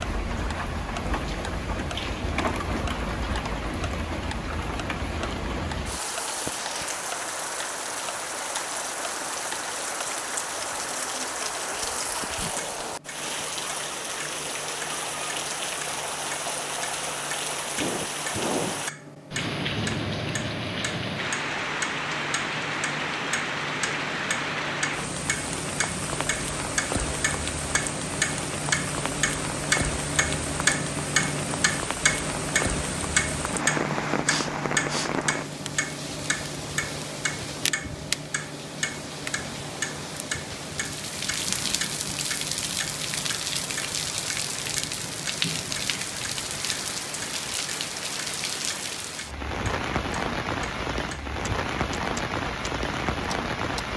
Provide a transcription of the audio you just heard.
(no speech)